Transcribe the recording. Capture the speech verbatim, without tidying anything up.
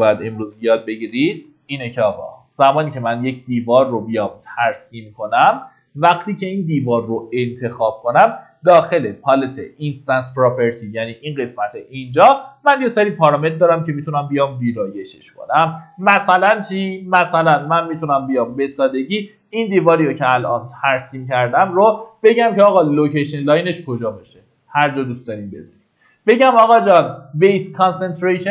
باید امروز یاد بگیرید اینه که آقا زمانی که من یک دیوار رو بیام ترسیم کنم، وقتی که این دیوار رو انتخاب کنم داخل پالت اینستنس پراپرتی، یعنی این قسمت اینجا، من یه سری پارامتر دارم که میتونم بیام ویرایشش کنم. مثلا چی؟ مثلا من میتونم بیام به سادگی این دیواری رو که الان ترسیم کردم رو بگم که آقا لوکیشن لاینش کجا باشه، هر جا دوست داریم بذاریم. بگم آقا جان بیس کانسنتریشن